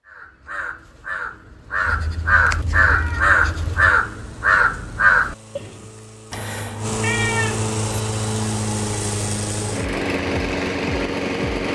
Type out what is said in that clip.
(no speech)